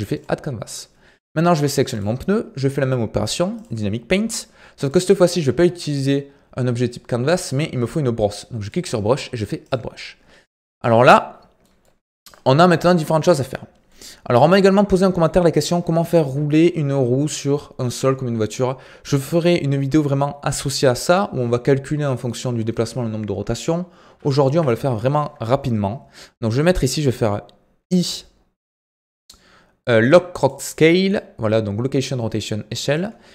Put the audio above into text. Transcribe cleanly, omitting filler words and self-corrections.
Je fais Add Canvas. Maintenant, je vais sélectionner mon pneu. Je fais la même opération, Dynamic Paint. Sauf que cette fois-ci, je ne vais pas utiliser un objet type Canvas, mais il me faut une brosse. Donc, je clique sur Brush et je fais Add Brush. Alors là, on a maintenant différentes choses à faire. Alors, on m'a également posé en commentaire la question comment faire rouler une roue sur un sol comme une voiture. Je ferai une vidéo vraiment associée à ça, où on va calculer en fonction du déplacement le nombre de rotations. Aujourd'hui, on va le faire vraiment rapidement. Donc, je vais mettre ici, je vais faire I, Lock Rock Scale, voilà, donc Location, Rotation, Échelle.